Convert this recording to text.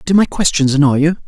Do my questions annoy you?